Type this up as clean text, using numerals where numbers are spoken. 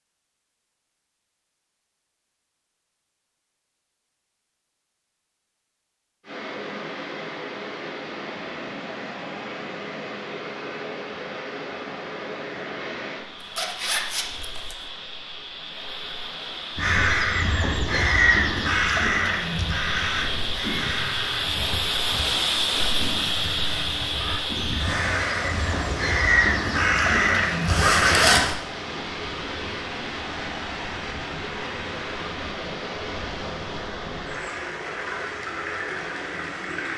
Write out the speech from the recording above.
(no speech)